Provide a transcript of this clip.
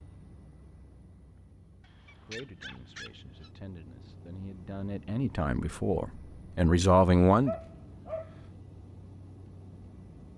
Greater demonstrations of tenderness than he had done at any time before, and resolving one